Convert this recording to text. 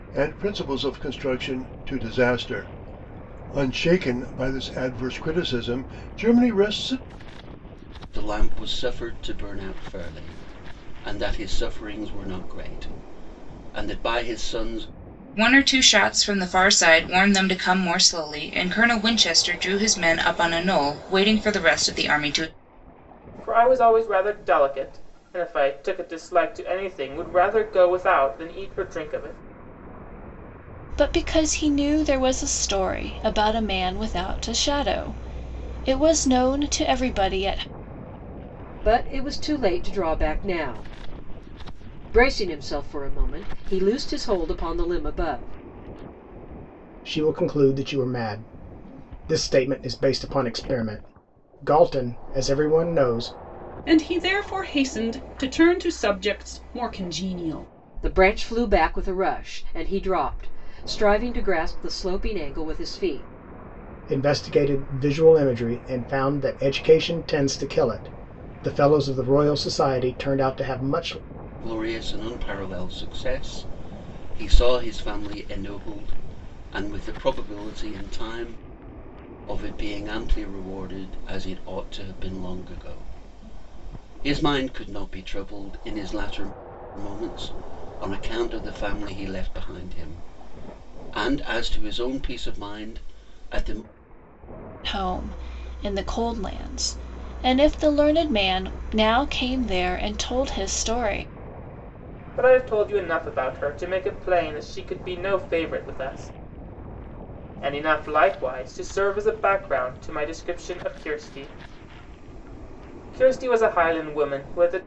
and principles of construction to disaster. Unshaken by this adverse criticism, Germany rests. The lamp was suffered to burn out fairly, and that his sufferings were not great, and that by his sons. 1 or 2 shots from the far side warned them to come more slowly, and Colonel Winchester drew his men up on a knoll, waiting for the rest of the army to. For I was always rather delicate, and if I took a dislike to anything, would rather go without than eat or drink of it. But because he knew there was a story about a man without a shadow. It was known to everybody at. But it was too late to draw back now. Bracing himself for a moment, he loosed his hold upon the limb above. She will conclude that you are mad. This statement is based upon experiment. Galton, as everyone knows. And he therefore hastened to turn to subjects more congenial. The branch flew back with a rush, and he dropped, striving to grasp the sloping angle with his feet. Investigated visual imagery and found that education tends to kill it. The Fellows of the Royal Society turned out to have much glorious and unparalleled success. He saw his family ennobled, and with the probability and time of it being amply rewarded as it ought to have been long ago. His mind could not be troubled in his latter moments on account of the family he left behind him, and as to his own peace of mind at the home in the cold lands, and if the learned man now came there and told his story. But I have told you enough about her to make it plain that she could be no favorite with us, and enough likewise to serve as a background to my description of Kirsty. Kirsty was a Highland woman who at the